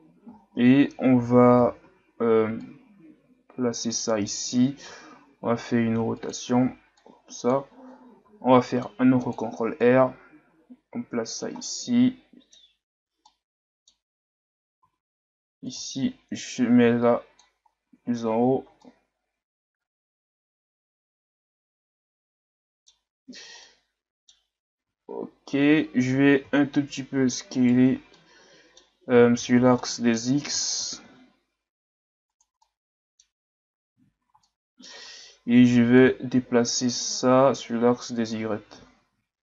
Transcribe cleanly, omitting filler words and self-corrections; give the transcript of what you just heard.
Et on va placer ça ici. On va faire une rotation comme ça. On va faire un autre CTRL R. On place ça ici. Ici, je mets là plus en haut. Ok, je vais un tout petit peu scaler sur l'axe des X. Et je vais déplacer ça sur l'axe des Y.